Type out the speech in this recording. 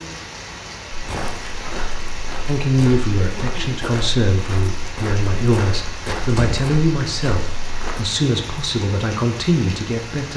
Thanking you for your affectionate concern for me during my illness, and by telling you myself as soon as possible that I continue to get better.